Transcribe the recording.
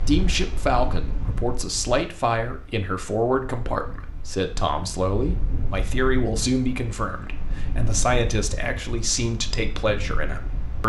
"Steamship Falcon reports a slight fire in her forward compartment," said Tom slowly. "My theory will soon be confirmed," and the scientist actually seemed to take pleasure in it.